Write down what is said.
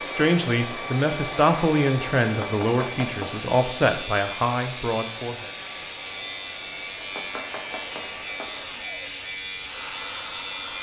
Strangely, the Mephistophelian trend of the lower features was offset by a high, broad forehead.